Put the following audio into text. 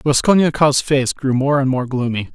Wasconyaco's face grew more and more gloomy.